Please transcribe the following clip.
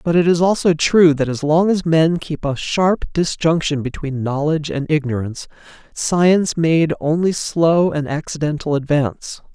But it is also true that as long as men keep a sharp disjunction between knowledge and ignorance, science made only slow and accidental advance.